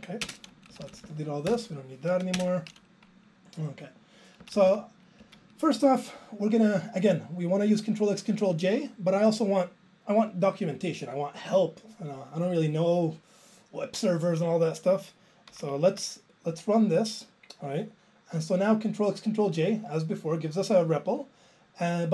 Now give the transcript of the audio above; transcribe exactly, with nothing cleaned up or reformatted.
Okay, so let's delete all this. We don't need that anymore. Okay, so first off, we're gonna, again, we want to use Control X, Control J, but I also want, I want documentation. I want help. You know, I don't really know web servers and all that stuff. So let's let's run this. All right, and so now Control X, Control J, as before, gives us a R E P L. Uh,